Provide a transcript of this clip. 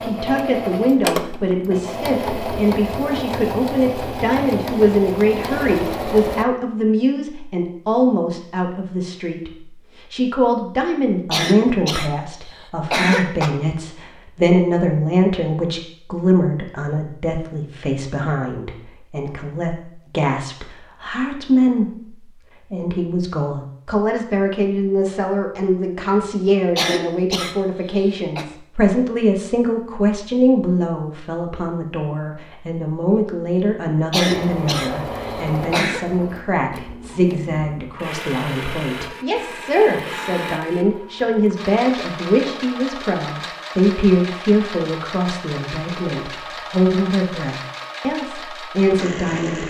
She tugged at the window, but it was stiff, and before she could open it, Diamond, who was in a great hurry, was out of the mews and almost out of the street. She called Diamond. A lantern passed, a flight of bayonets, then another lantern which glimmered on a deathly face behind, and Colette gasped, "Hartman!" and he was gone. Colette is barricaded in the cellar, and the concierge ran away to the fortifications. Presently a single questioning blow fell upon the door, and a moment later another and another, and then a sudden crack zigzagged across the iron plate. "Yes, sir," said Diamond, showing his badge of which he was proud. They peered fearfully across the embankment, holding their breath. "Yes," answered Diamond,